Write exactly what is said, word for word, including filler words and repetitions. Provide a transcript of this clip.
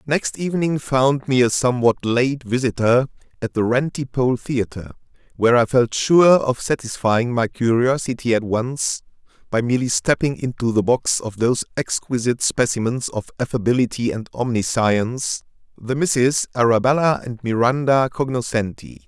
Next evening found me a somewhat late visitor at the Rantipole Theatre, where I felt sure of satisfying my curiosity at once by merely stepping into the box of those exquisite specimens of affability and omniscience, the Misses Arabella and Miranda Cognoscenti.